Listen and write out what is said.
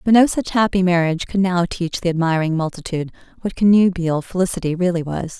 But no such happy marriage could now teach the admiring multitude what connubial felicity really was.